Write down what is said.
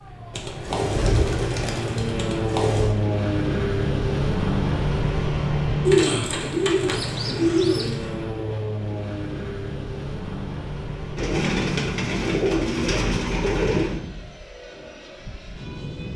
(no speech)